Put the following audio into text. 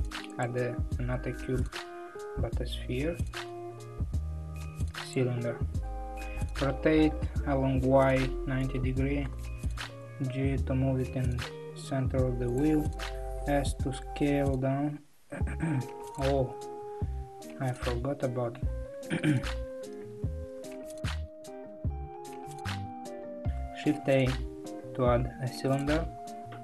not a cube but a sphere. Cylinder. Rotate along Y 90 degree, G to move it in center of the wheel, S to scale down. Oh, I forgot about it. Shift A to add a cylinder.